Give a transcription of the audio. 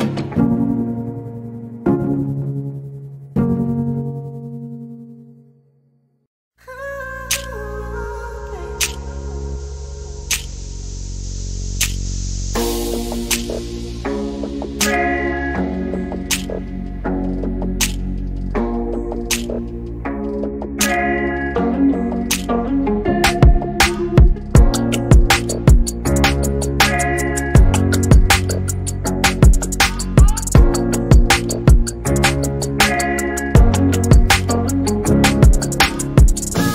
(no speech)